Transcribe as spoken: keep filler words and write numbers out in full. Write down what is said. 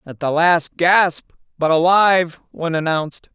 At the last gasp, but alive, Wynn announced.